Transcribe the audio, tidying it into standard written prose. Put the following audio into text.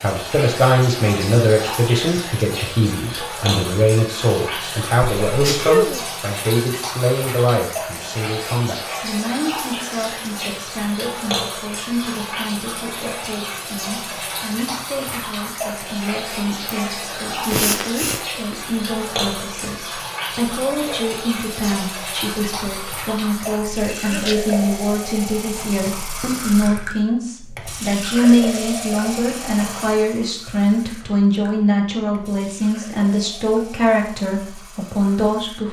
How the Philistines made another expedition against the Hebrews under the reign of Saul, and how they were overcome by David slaying Goliath in single combat. The man himself expanded in proportion to the quantity that takes in, and each day ahead of converting is for evil purposes. I followed you into town, she whispered, coming closer and raising me words into his ear. Know things, that you may live longer and acquire the strength to enjoy natural blessings and bestow character upon those who